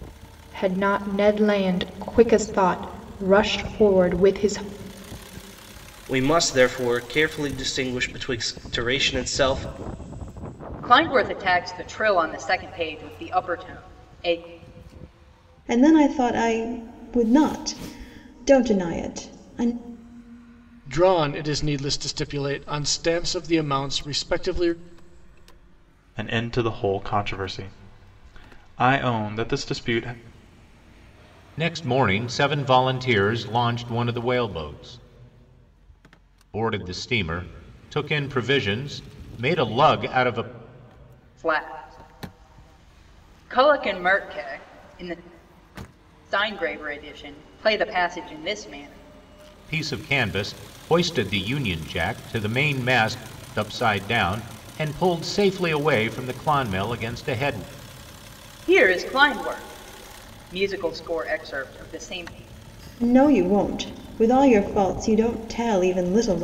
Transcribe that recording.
Had not Ned Land, quick as thought, rushed forward with his... We must, therefore, carefully distinguish betwixt duration and self. Klindworth attacks the trill on the second page with the upper tone. And then I thought I would not. Don't deny it. Drawn, it is needless to stipulate, on stamps of the amounts respectively... An end to the whole controversy. I own that this dispute... Next morning, 7 volunteers launched one of the whaleboats, boarded the steamer, took in provisions, made a lug out of a... flat. Kullak and Mertke, in the Steingraber edition, play the passage in this manner. Piece of canvas, hoisted the Union Jack to the main mast upside down, and pulled safely away from the Clonmel against a headwind. Here is Klindworth. Musical score excerpt of the same piece. No, you won't. With all your faults, you don't tell even little